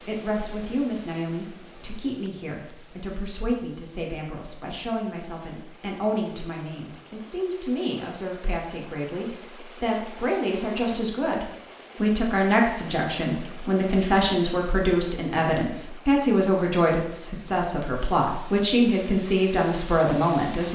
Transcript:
It rests with you, Miss Naomi, to keep me here and to persuade me to save Ambrose by showing myself and owning to my name. It seems to me, observed Patsy gravely, that Brayley's are just as good. We took our next objection when the confessions were produced in evidence. Patsy was overjoyed at the success of her plot, which she had conceived on the spur of the moment, as